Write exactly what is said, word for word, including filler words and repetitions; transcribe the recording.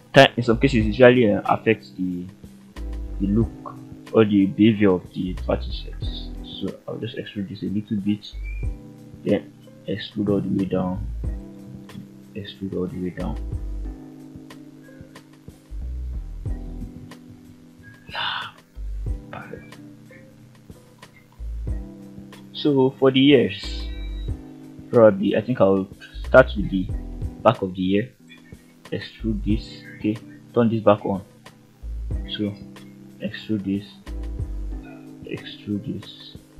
in some cases it usually uh, affects the the look or the behavior of the vertices. So I'll just extrude this a little bit, then extrude all the way down, extrude all the way down. Perfect. So for the ears, probably I think I'll start with the back of the ear, extrude this, okay, turn this back on, so extrude this, extrude this,